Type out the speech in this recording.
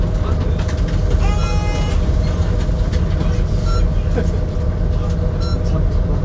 (no speech)